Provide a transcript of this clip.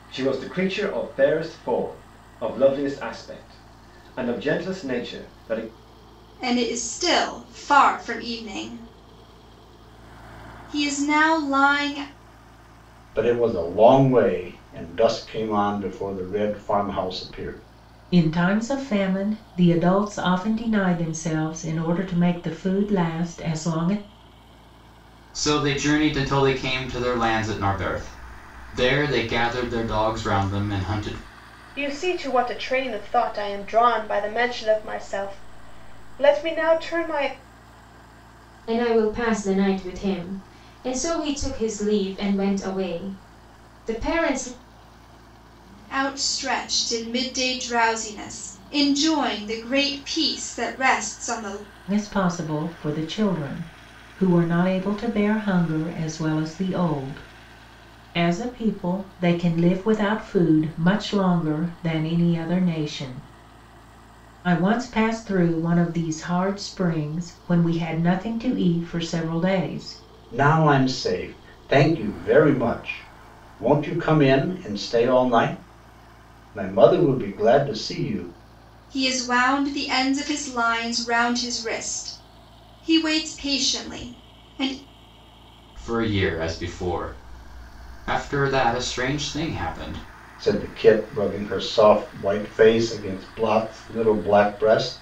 She was the creature of fairest form, of loveliest aspect, and of gentlest nature And it is still far from evening. He is now lying... But it was a long way, and dusk came on before the red farmhouse appeared. In times of famine, the adults often deny themselves in order to make the food last as long as... So they journeyed until they came to their lands at Narberth. There they gathered their dogs round them and hunted. You see to what a train of thought I am drawn by the mention of myself. Let me now turn my... And I will pass the night with him. And so he took his leave and went away. The parents... outstretched in midday drowsiness, enjoying the great peace that rests on the... as possible for the children, who were not able to bear hunger as well as the old. As a people, they can live without food much longer than any other nation. I once passed through one of these hard springs when we had nothing to eat for several days. Now I'm safe. Thank you very much. Won't you come in and stay all night? My mother will be glad to see you. He has wound the ends of his lines round his wrist. He waits patiently, and... For a year, as before. After that, a strange thing happened, said the kit, rubbing her soft white face against Blot's little black breast.